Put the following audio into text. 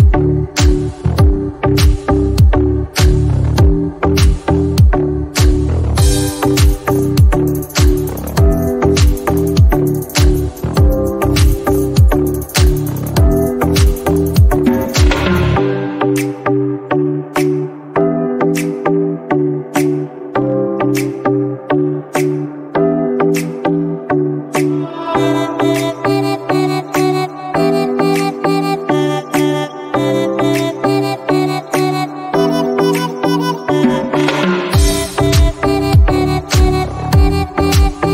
(no speech)